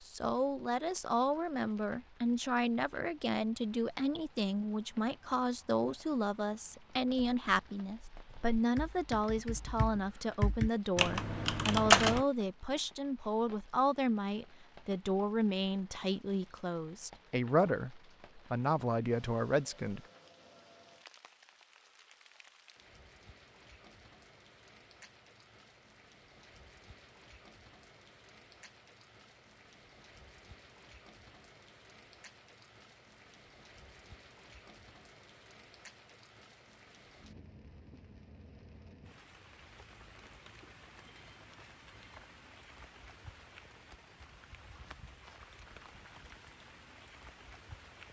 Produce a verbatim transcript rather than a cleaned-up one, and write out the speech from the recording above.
So let us all remember and try never again to do anything which might cause those who love us any unhappiness." But none of the dollies was tall enough to open the door, and although they pushed and pulled with all their might, the door remained tightly closed. A rudder, a novel idea to our redskin.